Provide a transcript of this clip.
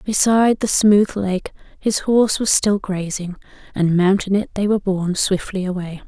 Beside the smooth lake his horse was still grazing, and mounting it they were borne swiftly away.